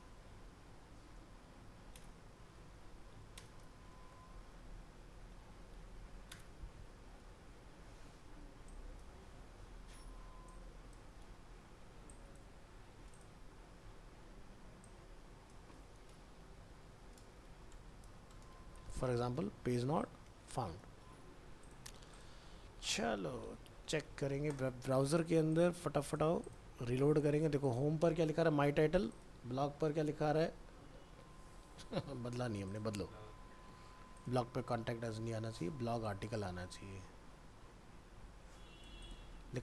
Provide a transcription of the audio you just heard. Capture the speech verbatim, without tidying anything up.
For example, page not found. चलो check करेंगे browser के अंदर, फटाफट आओ रिलोड करेंगे। देखो होम पर क्या लिखा रहा है, माई टाइटल, ब्लॉग पर क्या लिखा रहा है बदला नहीं हमने, बदलो। ब्लॉग पे कॉन्टैक्ट एज नहीं आना चाहिए, ब्लॉग आर्टिकल आना चाहिए।